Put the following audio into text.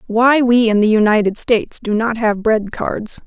Why we in the United States do not have bread cards.